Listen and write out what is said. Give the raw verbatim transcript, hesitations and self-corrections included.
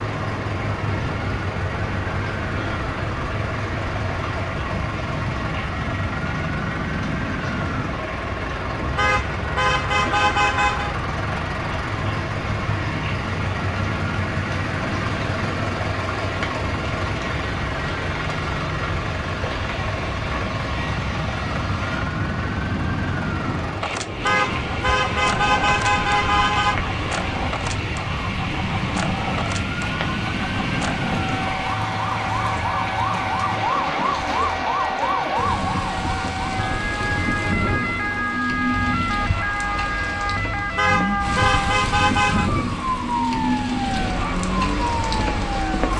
(no speech)